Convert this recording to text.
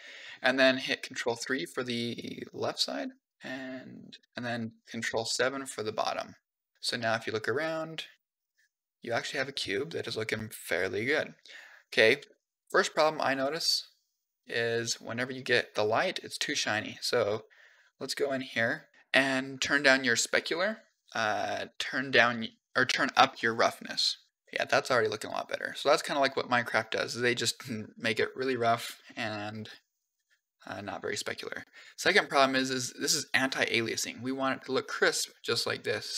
And then hit Control-3 for the left side, and then Control-7 for the bottom. So now if you look around, you actually have a cube that is looking fairly good. Okay, first problem I notice is whenever you get the light, it's too shiny. So let's go in here and turn down your specular, turn up your roughness. Yeah, that's already looking a lot better. So that's kind of like what Minecraft does. They just make it really rough and not very specular. Second problem is this is anti-aliasing. We want it to look crisp just like this.